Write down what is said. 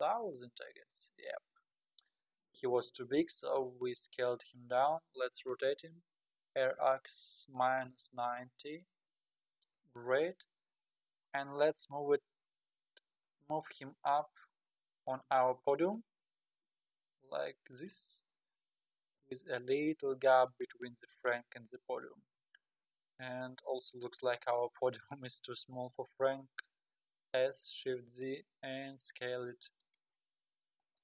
1,000, I guess. Yep. He was too big, so we scaled him down. Let's rotate him. Air axis -90. Great. And let's move him up on our podium like this, with a little gap between the Frank and the podium. And also looks like our podium is too small for Frank. S, Shift Z, and scale it